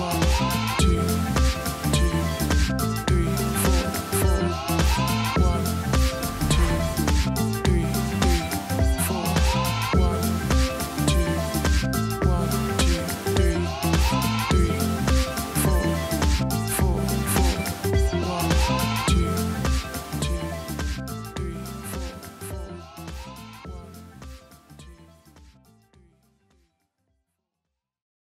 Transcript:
(no speech)